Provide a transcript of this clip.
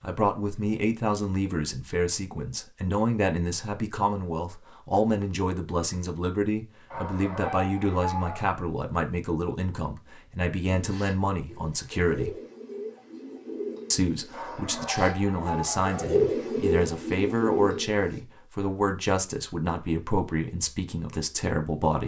I brought with me 8,000 livres in fair sequins, and knowing that in this happy commonwealth all men enjoy the blessings of liberty, I believed that by utilizing my capital I might make a little income, and I began to lend money on security, which the tribunal had assigned to him, either as a favor or a charity, for the word justice would not be appropriate in speaking of this terrible body.